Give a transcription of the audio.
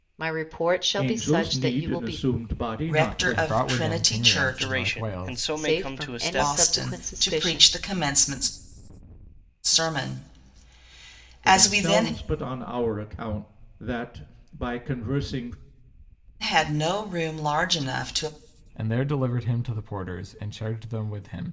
My report shall be such that you will be rector of Trinity Church, and so may come to Boston to preach the commencement sermon. As we then, but on our account, that by conversing had no room large enough to, and there delivered him to the porters, and charged them with him